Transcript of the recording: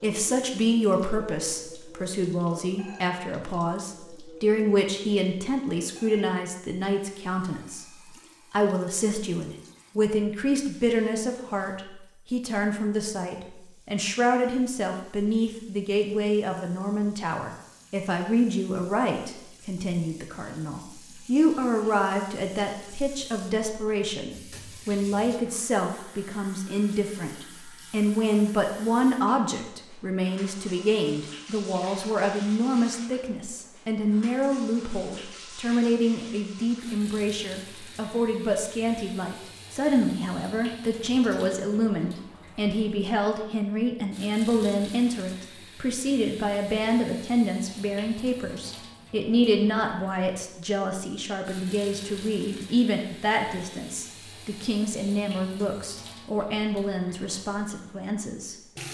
If such be your purpose, pursued Wolsey, after a pause, during which he intently scrutinized the knight's countenance, I will assist you in it. With increased bitterness of heart, he turned from the sight, and shrouded himself beneath the gateway of the Norman Tower. If I read you aright, continued the cardinal, you are arrived at that pitch of desperation when life itself becomes indifferent, and when but one object remains to be gained. The walls were of enormous thickness, and a narrow loophole, terminating a deep embrasure, afforded but scanty light. Suddenly, however, the chamber was illumined, and he beheld Henry and Anne Boleyn enter it, preceded by a band of attendants bearing tapers. It needed not Wyatt's jealousy sharpened gaze to read, even at that distance, the king's enamored looks, or Anne Boleyn's responsive glances.